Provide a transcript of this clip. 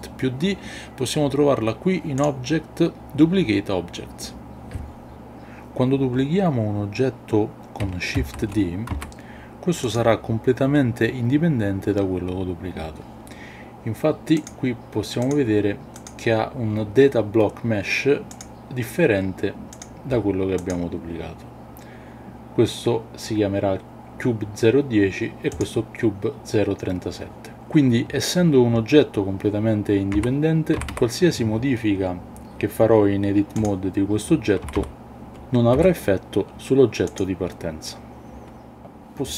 più D, possiamo trovarla qui in Object, Duplicate Objects. Quando duplichiamo un oggetto con Shift D, questo sarà completamente indipendente da quello duplicato. Infatti qui possiamo vedere che ha un data block mesh differente da quello che abbiamo duplicato. Questo si chiamerà cube 010 e questo cube 037. Quindi, essendo un oggetto completamente indipendente, qualsiasi modifica che farò in edit mode di questo oggetto non avrà effetto sull'oggetto di partenza.